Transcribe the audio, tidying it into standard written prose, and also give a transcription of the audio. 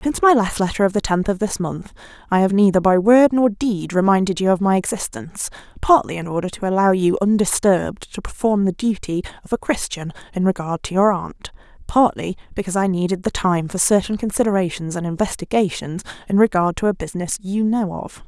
Since my last letter of the 10th of this month, I have neither by word nor deed reminded you of my existence, partly in order to allow you undisturbed to perform the duty of a Christian in regard to your aunt, partly because I needed the time for certain considerations and investigations in regard to a business you know of.